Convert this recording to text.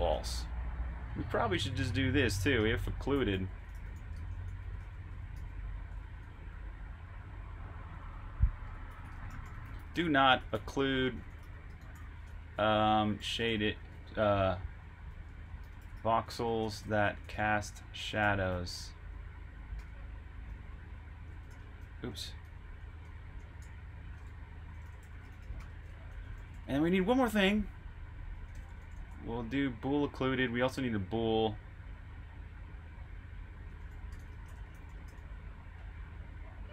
False. We probably should just do this too, if occluded. Do not occlude, shade it, voxels that cast shadows. Oops. And we need one more thing. We'll do bool occluded. We also need a bool.